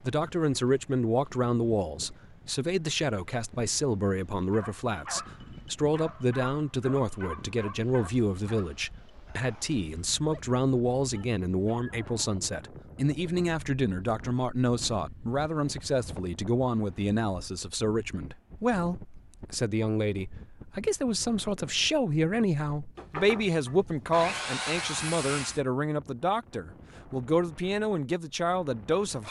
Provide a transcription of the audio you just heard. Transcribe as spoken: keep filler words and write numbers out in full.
The doctor and Sir Richmond walked round the walls, surveyed the shadow cast by Silbury upon the river flats, strolled up the down to the northward to get a general view of the village, had tea and smoked round the walls again in the warm April sunset. In the evening after dinner, Doctor Martineau sought, rather unsuccessfully, to go on with the analysis of Sir Richmond. "Well," said the young lady, "I guess there was some sort of show here anyhow. Baby has whooping cough, an anxious mother instead of ringing up the doctor. We'll go to the piano and give the child a dose of